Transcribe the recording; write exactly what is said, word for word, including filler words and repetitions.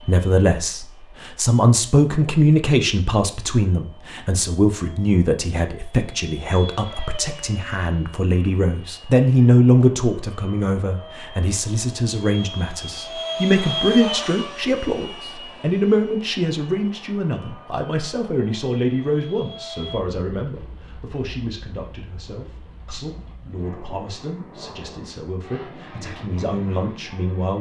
Nevertheless, some unspoken communication passed between them, and Sir Wilfrid knew that he had effectually held up a protecting hand for Lady Rose. Then he no longer talked of coming over, and his solicitors arranged matters. "You make a brilliant stroke," she applauds, "and in a moment she has arranged you another. I myself only saw Lady Rose once, so far as I remember, before she misconducted herself." "Lord Palmerston," suggested Sir Wilfrid, attacking his own lunch meanwhile.